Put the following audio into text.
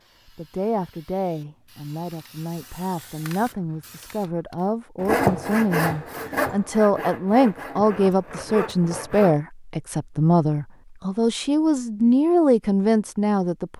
But day after day and night after night passed, and nothing was discovered of or concerning him, until at length all gave up the search in despair, except the mother, although she was nearly convinced now that the